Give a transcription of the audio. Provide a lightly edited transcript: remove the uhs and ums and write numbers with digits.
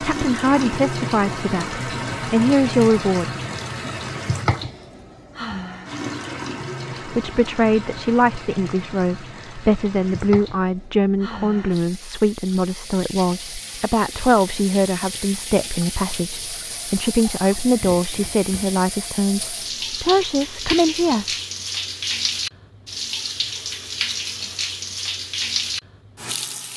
Captain Hardy testifies to that, and here is your reward. Which betrayed that she liked the English rose better than the blue-eyed German Kornblumen, sweet and modest though it was. About 12 she heard her husband's step in the passage, and tripping to open the door she said in her lightest tones, "Tertius, come in here."